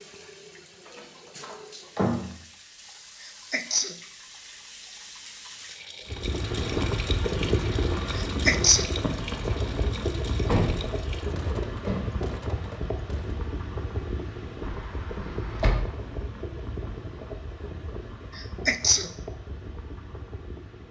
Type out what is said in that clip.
Exit.